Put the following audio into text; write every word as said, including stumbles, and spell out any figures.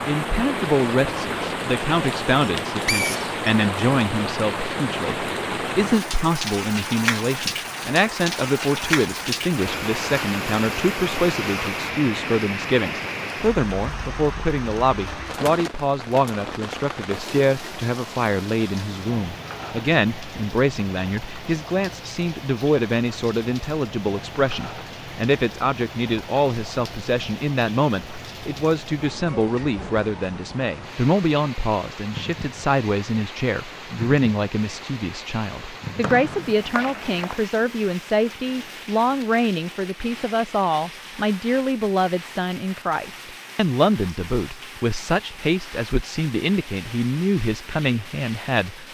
Impenetrable reticence, the Count expounded, said Pentheus, and enjoying himself hugely. Isn't possible in the human relation. An accent of the fortuitous distinguished this second encounter too persuasively to excuse further misgivings. Furthermore, before quitting the lobby, Roddy paused long enough to instruct the vestiaire to have a fire laid in his room. Again, embracing Lanyard, his glance seemed devoid of any sort of intelligible expression, and if its object needed all his self-possession in that moment, it was to dissemble relief rather than dismay. De Morbihan paused and shifted sideways in his chair, grinning like a mischievous child. The grace of the eternal King preserve you in safety, long reigning for the peace of us all, my dearly beloved son in Christ. And London to boot, with such haste as would seem to indicate he knew his cunning hand had,